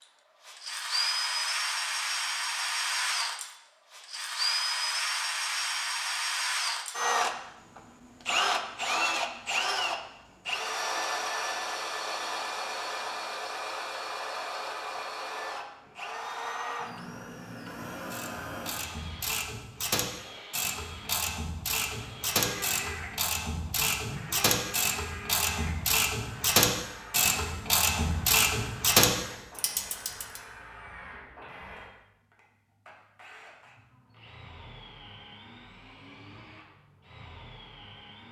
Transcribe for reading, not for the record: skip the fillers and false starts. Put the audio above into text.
(no speech)